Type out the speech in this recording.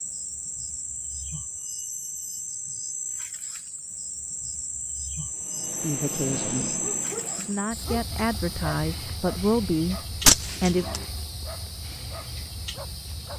Vacation. Not yet advertised, but will be. And if